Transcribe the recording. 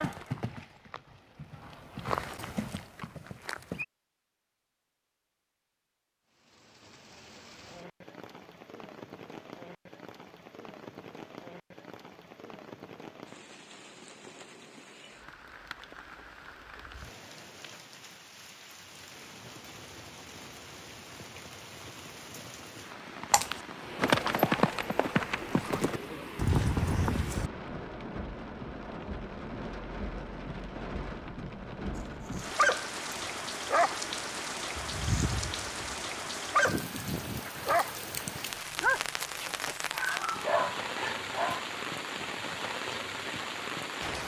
(no speech)